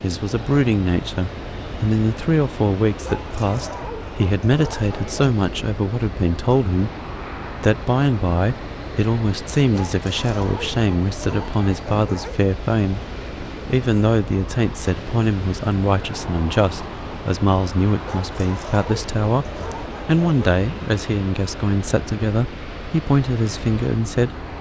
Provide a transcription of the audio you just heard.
His was a brooding nature, and in the 3 or 4 weeks that passed he had meditated so much over what had been told him, that by and by it almost seemed as if a shadow of shame rested upon his father's fair fame, even though the attaint set upon him was unrighteous and unjust, as Myles knew it must be about this tower. And one day, as he and Gascoyne sat together, he pointed his finger and said,